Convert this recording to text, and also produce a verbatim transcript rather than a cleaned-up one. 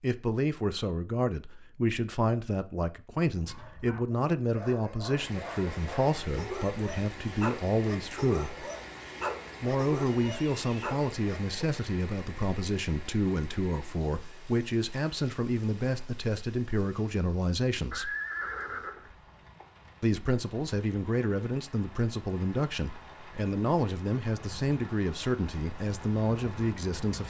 If belief were so regarded, we should find that, like acquaintance, it would not admit of the opposition of truth and falsehood, but would have to be always true. Moreover, we feel some quality of necessity about the proposition two and two are four, which is absent from even the best attested empirical generalizations. These principles have even greater evidence than the principle of induction, and the knowledge of them has the same degree of certainty as the knowledge of the existence of